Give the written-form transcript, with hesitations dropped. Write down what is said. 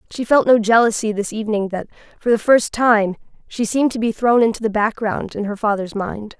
She felt no jealousy this evening that, for the first time, she seemed to be thrown into the background in her father's mind.